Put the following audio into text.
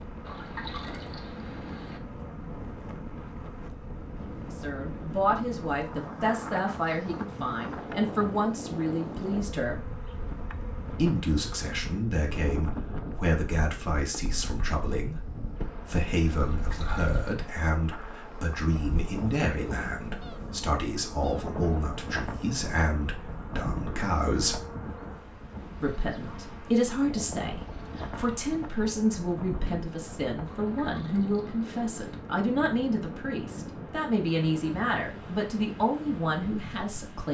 Sir bought his wife the best sapphire he could find, and for once really pleased her. In due succession there came Where the Gadfly Cease from Troubling, The Haven of the Herd, and A Dream in Dairyland, studies of walnut trees and dun cows. Repentant. It is hard to say. For 10 persons who will repent of a sin, for one who will confess it. I do not mean to the priest. That may be an easy matter, but to the only one who has claim